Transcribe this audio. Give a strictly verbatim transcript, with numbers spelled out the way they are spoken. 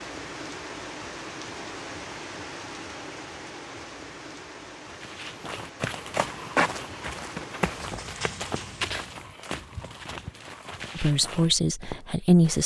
First forces had any